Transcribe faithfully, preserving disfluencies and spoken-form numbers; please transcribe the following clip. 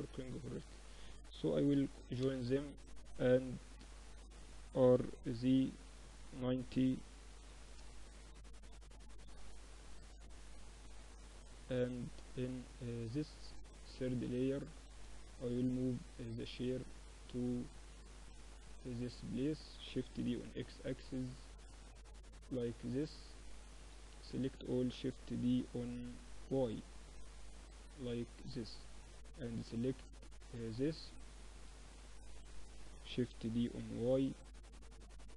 working correctly. So I will join them and R Z ninety and in uh, this third layer I will move uh, the share to this place, shift D on X axis like this, select all, shift D on Y like this, and select uh, this, shift D on Y